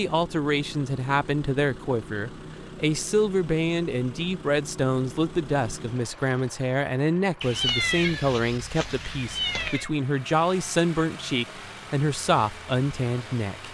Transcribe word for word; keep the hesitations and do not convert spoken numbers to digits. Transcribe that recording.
alterations had happened to their coiffure. A silver band and deep red stones lit the dusk of Miss Grammond's hair, and a necklace of the same colorings kept the peace between her jolly sunburnt cheek and her soft, untanned neck.